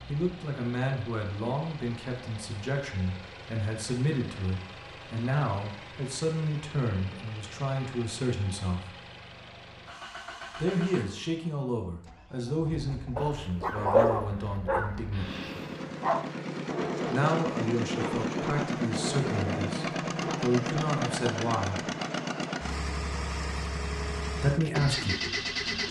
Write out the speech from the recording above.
He looked like a man who had long been kept in subjection and had submitted to it, and now had suddenly turned and was trying to assert himself. There he is, shaking all over, as though he is in convulsions, while Varro went on indignant. Now Alyosha felt practically certain of this, though he could not have said why. Let me ask you,